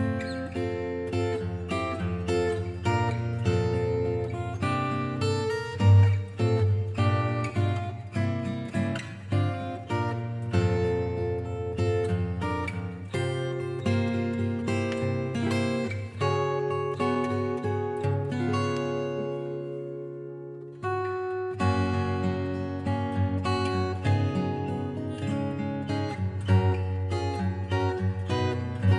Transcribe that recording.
(no speech)